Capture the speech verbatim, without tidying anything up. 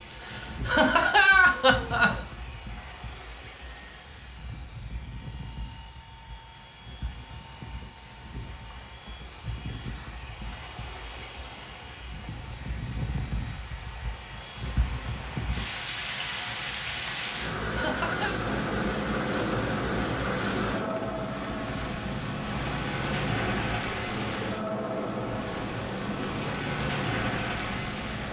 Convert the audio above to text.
(no speech)